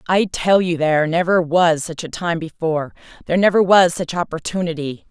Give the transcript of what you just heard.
I tell you, there never was such a time before. There never was such opportunity.